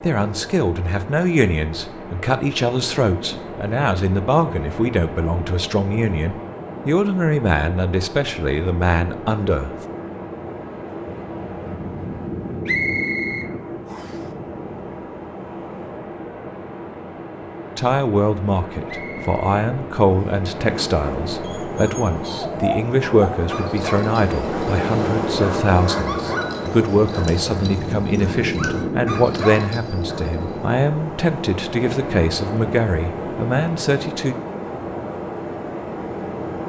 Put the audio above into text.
They're unskilled and have no unions, and cut each other's throats, and ours in the bargain if we don't belong to a strong union. The ordinary man, and especially the man under entire world market for iron, coal and textiles, at once the English workers would be thrown idle by hundreds of thousands. A good worker may suddenly become inefficient, and what then happens to him? I am tempted to give the case of McGarry, a man 32